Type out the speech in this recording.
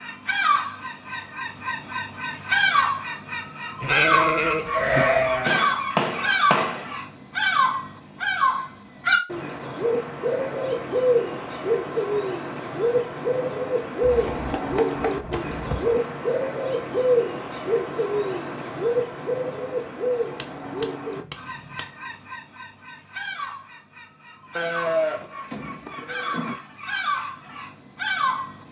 (no speech)